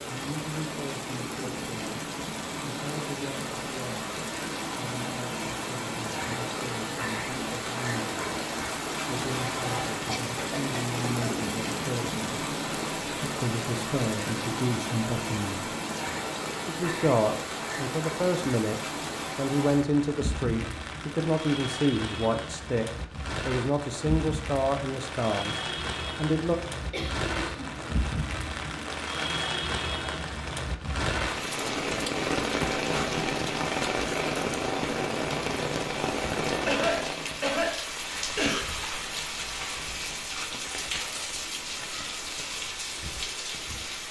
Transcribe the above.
It was dark until the first minute when he went into the street. He could not even see his white stick. There was not a single star in the stars, and it looked...